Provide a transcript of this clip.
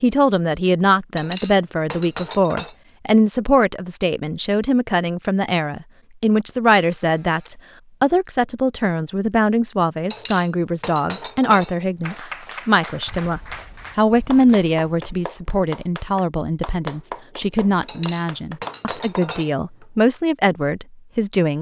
He told him that he had knocked them at the Bedford the week before, and in support of the statement showed him a cutting from the Era, in which the writer said that other acceptable turns were the Bounding Suaves, Steingruber's dogs, and Arthur Hignett. Mike wished him luck. How Wickham and Lydia were to be supported in tolerable independence, she could not imagine. Talked a good deal, mostly of Edward, his doings,